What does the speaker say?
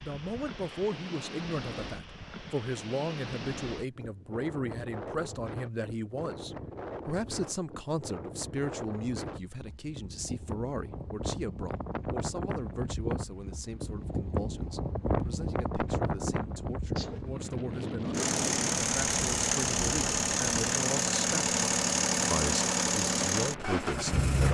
The moment before he was ignorant of the fact, for his long and habitual aping of bravery had impressed on him that he was. Perhaps at some concert of spiritual music you've had occasion to see Ferrari, or Chiabro, or some other virtuoso in the same sort of convulsions, presenting a picture of the same torture. Once the war has been under, the master of spring relief, and the world established. Bias is to no purpose.